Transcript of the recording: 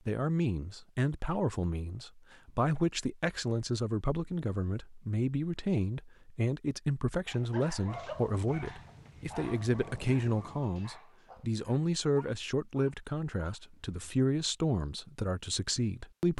They are means, and powerful means, by which the excellences of republican government may be retained and its imperfections lessened or avoided. If they exhibit occasional calms, these only serve as short-lived contrast to the furious storms that are to succeed.